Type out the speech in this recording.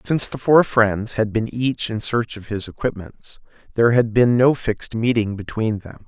Since the four friends had been each in search of his equipments, there had been no fixed meeting between them.